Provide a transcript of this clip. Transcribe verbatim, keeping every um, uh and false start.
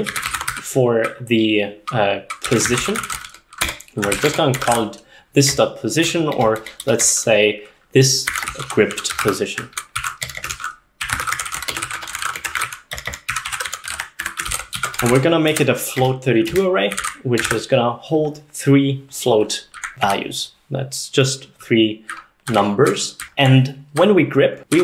for the uh, position. And we're just going to call it this dot position, or let's say this gripped position. And we're going to make it a float thirty-two array, which is going to hold three float values. That's just three numbers. And when we grip, we